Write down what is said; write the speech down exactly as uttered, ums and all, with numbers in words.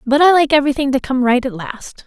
but I like everything to come right at last.